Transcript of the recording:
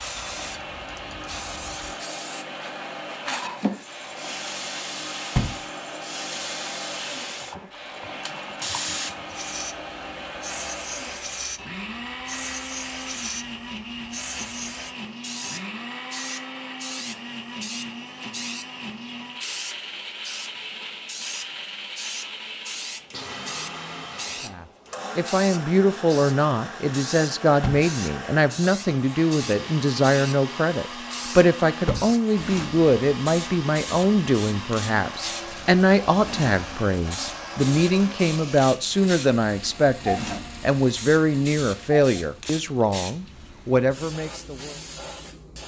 If I am beautiful or not, it is as God made me, and I have nothing to do with it and desire no credit. But if I could only be good, it might be my own doing, perhaps, and I ought to have praise. The meeting came about sooner than I expected, and was very near a failure. It is wrong, whatever makes the world.